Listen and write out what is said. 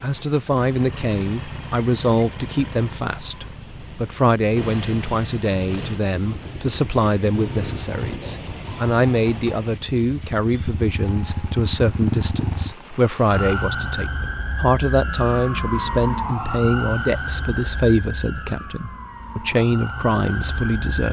As to the 5 in the cave, I resolved to keep them fast, but Friday went in twice a day to them to supply them with necessaries, and I made the other 2 carry provisions to a certain distance, where Friday was to take them. Part of that time shall be spent in paying our debts for this favour, said the captain, a chain of crimes fully deserved.